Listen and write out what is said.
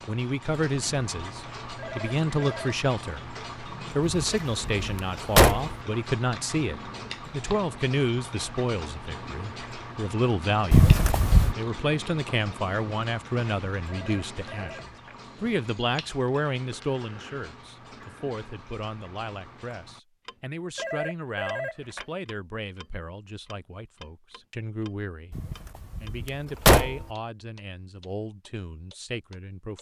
When he recovered his senses, he began to look for shelter. There was a signal station not far off, but he could not see it. The 12 canoes, the spoils of victory, were of little value. They were placed on the campfire one after another and reduced to ashes. 3 of the blacks were wearing the stolen shirts. The 4th had put on the lilac dress, and they were strutting around to display their brave apparel just like white folks. Jim grew weary and began to play odds and ends of old tunes, sacred and profane.